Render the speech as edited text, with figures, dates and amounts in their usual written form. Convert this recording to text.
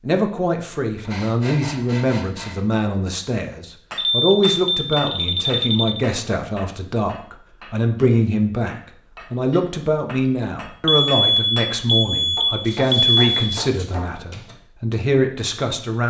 Never quite free from an uneasy remembrance of the man on the stairs, I'd always looked about me in taking my guest out after dark, and in bringing him back, and I looked about me now. Under a light of next morning I began to reconsider the matter, and to hear it discussed around